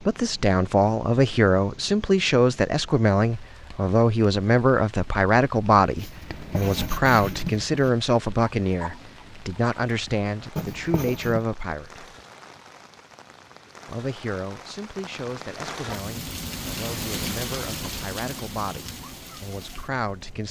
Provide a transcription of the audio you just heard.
But this downfall of a hero simply shows that Esquemeling, although he was a member of the piratical body and was proud to consider himself a buccaneer, did not understand the true nature of a pirate. Of a hero simply shows that Esquemeling, although he was a member of the piratical body and was proud to consider